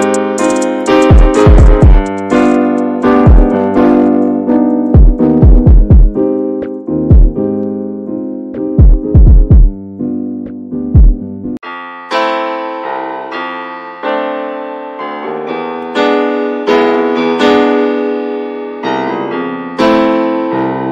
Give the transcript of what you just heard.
(no speech)